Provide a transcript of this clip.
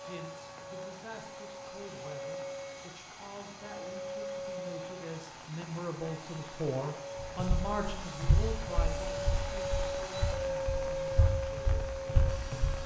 Hence, the disastrous cold weather, which caused that winter to be noted as memorable to the poor, on the margin of the old Bible appears to hold the passage in a dark shade.